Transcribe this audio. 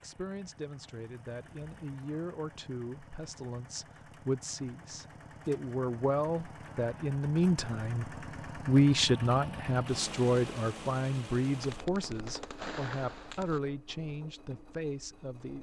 Experience demonstrated that in a year or two, pestilence would cease. It were well that in the meantime we should not have destroyed our fine breeds of horses, or have utterly changed the face of the